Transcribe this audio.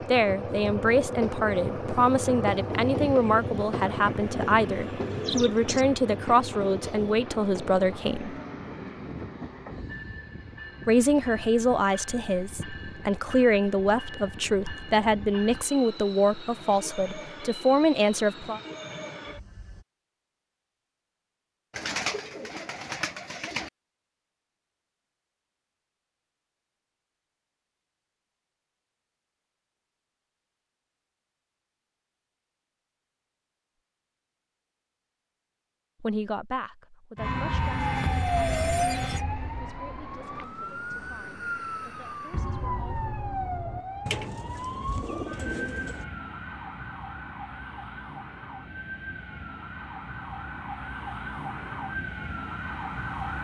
There, they embraced and parted, promising that if anything remarkable had happened to either, he would return to the crossroads and wait till his brother came. Raising her hazel eyes to his, and clearing the weft of truth that had been mixing with the warp of falsehood to form an answer of plot. When he got back, with as much gas, he was greatly discomfited to find that the horses were all